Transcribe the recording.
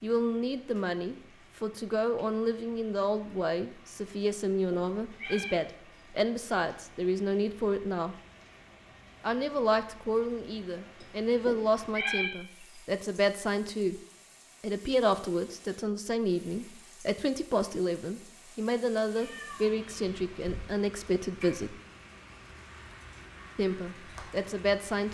You will need the money, for to go on living in the old way, Sofia Semyonovna, is bad. And besides, there is no need for it now. I never liked quarreling either, and never lost my temper. That's a bad sign too. It appeared afterwards that on the same evening, at 11:20, he made another very eccentric and unexpected visit. Temper. That's a bad sign